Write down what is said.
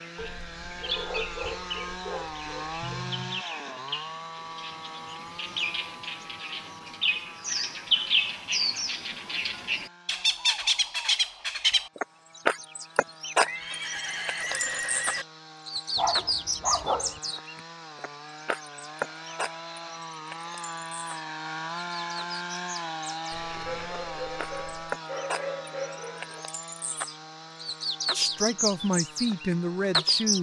Strike off my feet in the red shoes.